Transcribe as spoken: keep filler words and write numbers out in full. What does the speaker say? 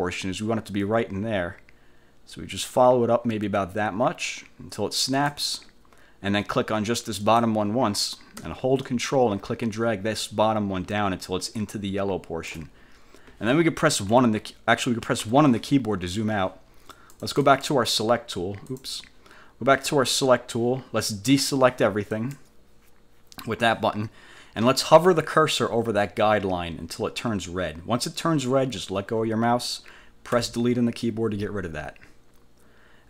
portion is we want it to be right in there. So we just follow it up maybe about that much until it snaps, and then click on just this bottom one once, and hold Control and click and drag this bottom one down until it's into the yellow portion. And then we could press one on the actually we could press one on the keyboard to zoom out. Let's go back to our select tool. Oops. Go back to our select tool. Let's deselect everything with that button. And let's hover the cursor over that guideline until it turns red. Once it turns red, just let go of your mouse, press delete on the keyboard to get rid of that.